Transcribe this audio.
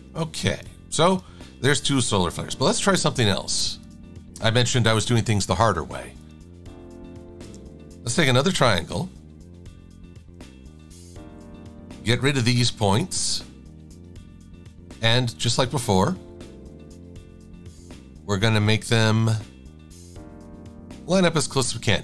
Okay, so there's 2 solar flares, but let's try something else. I mentioned I was doing things the harder way. Let's take another triangle. Get rid of these points. And just like before, we're going to make them line up as close as we can.